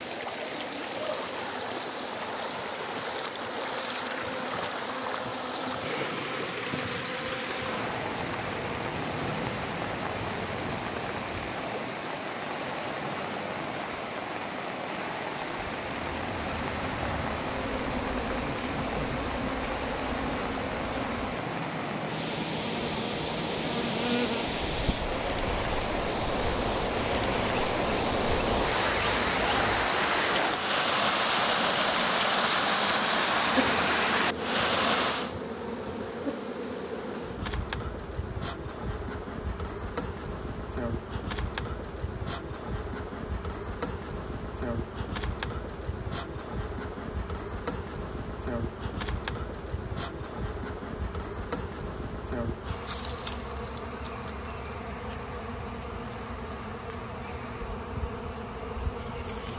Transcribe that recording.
Certo, certo, certo, certo.